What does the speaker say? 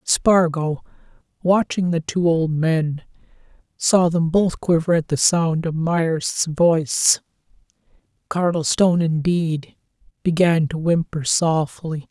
Spargo, watching the two old men, saw them both quiver at the sound of Myers' voice. Cardlestone, indeed, began to whimper softly,